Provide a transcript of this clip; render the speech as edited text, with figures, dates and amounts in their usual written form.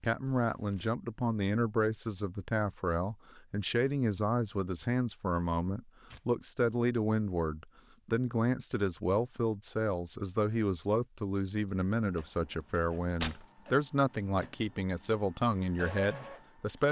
Captain Rattlin jumped upon the inner braces of the taffrail, and shading his eyes with his hands for a moment, looked steadily to windward, then glanced at his well-filled sails as though he was loath to lose even a minute of such a fair wind. "There's nothing like keeping a civil tongue in your head, especially